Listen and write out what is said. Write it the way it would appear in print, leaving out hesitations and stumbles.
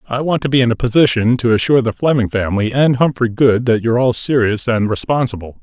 I want to be in a position to assure the Fleming family and Humphrey Good that you're all serious and responsible.